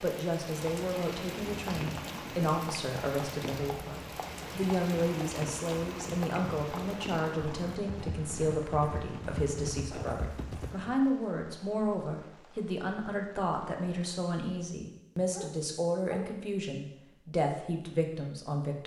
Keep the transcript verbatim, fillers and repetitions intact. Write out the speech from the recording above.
But just as they were about taking the train, an officer arrested the Vapor, the young ladies as slaves, and the uncle on the charge of attempting to conceal the property of his deceased brother. Behind the words, moreover, hid the unuttered thought that made her so uneasy. Amidst disorder and confusion, death heaped victims on victims.